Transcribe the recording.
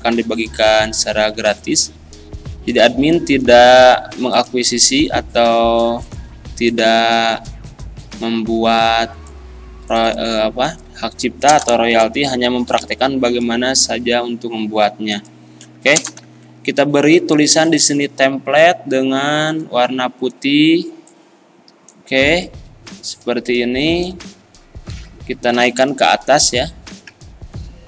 akan dibagikan secara gratis. Jadi admin tidak mengakuisisi atau tidak membuat hak cipta atau royalti, hanya mempraktekkan bagaimana saja untuk membuatnya. Oke, kita beri tulisan di sini template dengan warna putih. Oke, seperti ini. Kita naikkan ke atas ya.